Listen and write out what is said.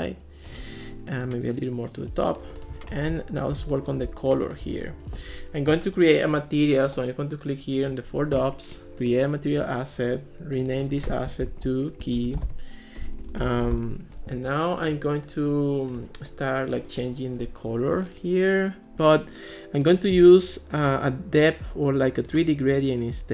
and maybe a little more to the top. And now let's work on the color here. I'm going to create a material, so I'm going to click here on the 4 dots, create a material asset, rename this asset to key. And now I'm going to start like changing the color here, but I'm going to use a depth or like a 3D gradient instead.